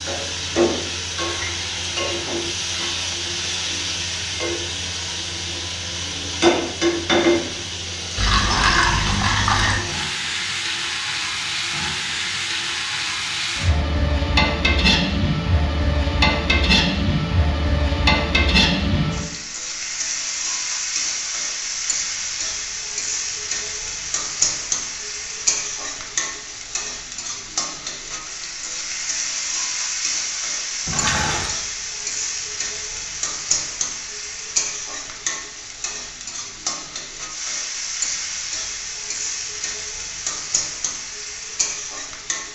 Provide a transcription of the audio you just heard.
(no speech)